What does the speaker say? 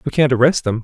We can't arrest them.